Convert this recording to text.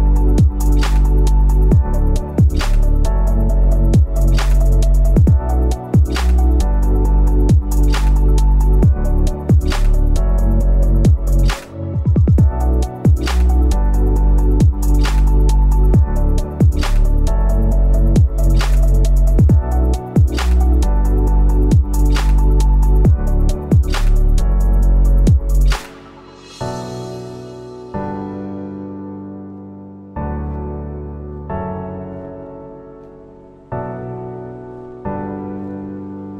(no speech)